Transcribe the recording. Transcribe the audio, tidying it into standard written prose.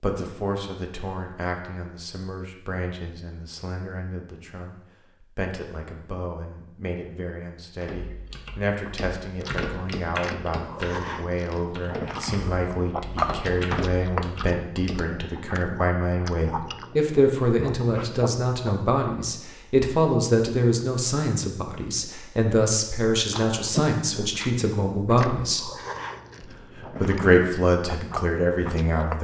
but the force of the torrent acting on the submerged branches and the slender end of the trunk bent it like a bow and made it very unsteady, and after testing it by going out about a third of the way over, it seemed likely to be carried away when bent deeper into the current by my weight. If therefore the intellect does not know bodies, it follows that there is no science of bodies, and thus perishes natural science which treats of mobile bodies. But the great floods had cleared everything out of